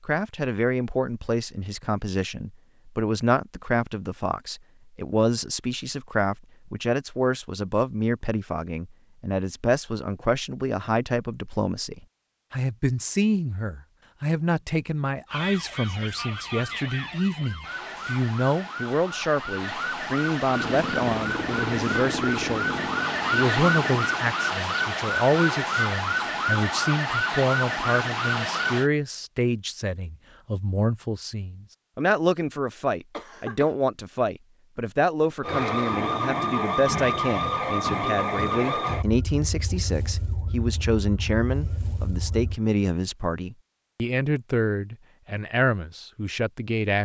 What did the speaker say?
Craft had a very important place in his composition, but it was not the craft of the fox. It was a species of craft which at its worst was above mere pettifogging, and at its best was unquestionably a high type of diplomacy. "I have been seeing her. I have not taken my eyes from her since yesterday evening. Do you know?" He whirled sharply, bringing Bob's left arm over his adversary's shoulder. "It was one of those accidents which are always occurring, and which seem to form a part of the mysterious stage setting of mournful scenes." "I'm not looking for a fight. I don't want to fight. But if that loafer comes near me, I'll have to do the best I can," answered Tad bravely. In 1866, he was chosen chairman of the state committee of his party. He entered third, and Aramis, who shut the gate after